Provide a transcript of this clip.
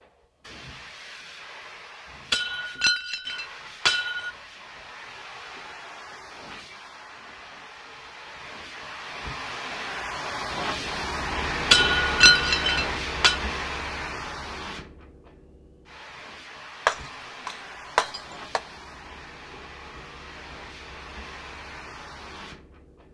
(no speech)